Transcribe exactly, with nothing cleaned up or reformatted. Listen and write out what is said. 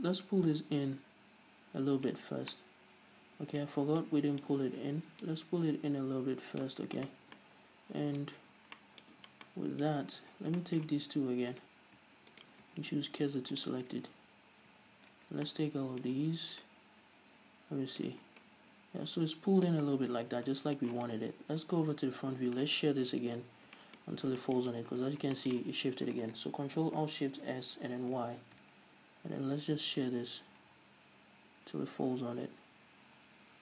let's pull this in a little bit first. Okay, I forgot we didn't pull it in. Let's pull it in a little bit first, okay? And with that, let me take these two again and choose Kaiser to select it. Let's take all of these. Let me see. Yeah, so it's pulled in a little bit like that, just like we wanted it. Let's go over to the front view. Let's share this again until it falls on it, because as you can see, it shifted again. So Control Alt Shift S and then Y, and then let's just share this till it falls on it.